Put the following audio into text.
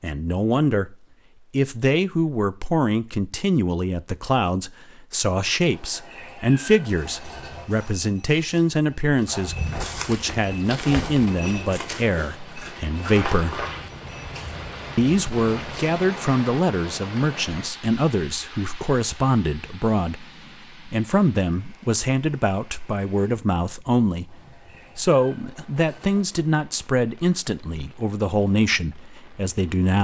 and no wonder, if they who were poring continually at the clouds saw shapes and figures, representations and appearances which had nothing in them but air and vapor. These were gathered from the letters of merchants and others who corresponded abroad, and from them was handed about by word of mouth only, so that things did not spread instantly over the whole nation, as they do now.